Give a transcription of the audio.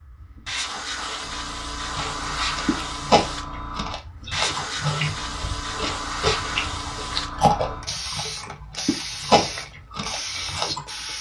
(no speech)